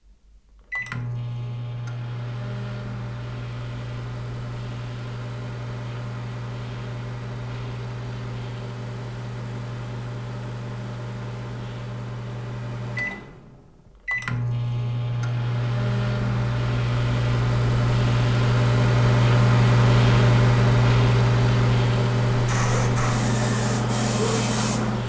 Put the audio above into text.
(no speech)